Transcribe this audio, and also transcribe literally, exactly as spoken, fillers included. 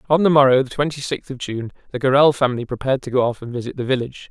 On the morrow, the twenty-sixth of June, the Gorell family prepared to go off and visit the village.